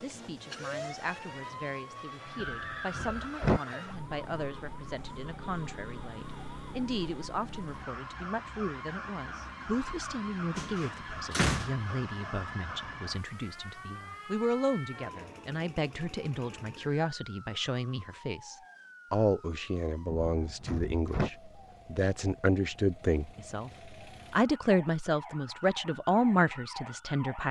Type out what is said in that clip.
This speech of mine was afterwards variously repeated, by some to my honor, and by others represented in a contrary light. Indeed, it was often reported to be much ruder than it was. Booth was standing near the gate of the prison when the young lady above mentioned was introduced into the air. We were alone together, and I begged her to indulge my curiosity by showing me her face. All Oceania belongs to the English. That's an understood thing. I declared myself the most wretched of all martyrs to this tender